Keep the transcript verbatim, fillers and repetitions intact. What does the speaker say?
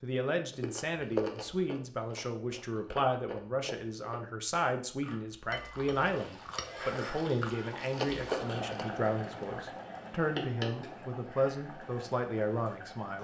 To the alleged insanity of the Swedes, Balashov wished to reply that when Russia is on her side, Sweden is practically an island. But Napoleon gave an angry exclamation to drown his voice, turned to him with a pleasant, though slightly ironic smile,